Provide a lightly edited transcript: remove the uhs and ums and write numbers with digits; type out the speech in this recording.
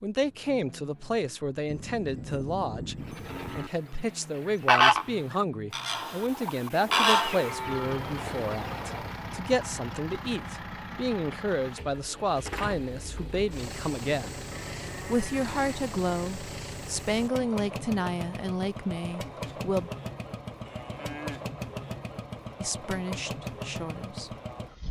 When they came to the place where they intended to lodge, and had pitched their wigwams, being hungry, I went again back to the place we were before at, to get something to eat, being encouraged by the squaw's kindness, who bade me come again. With your heart aglow, spangling Lake Tenaya and Lake May will burnished shores.